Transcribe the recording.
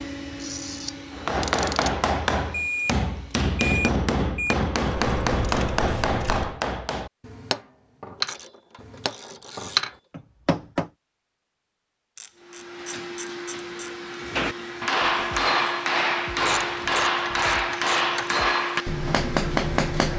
(no speech)